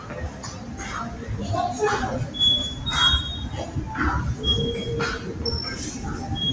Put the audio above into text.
(no speech)